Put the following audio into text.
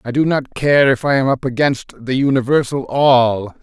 I do not care if I am up against the universal all.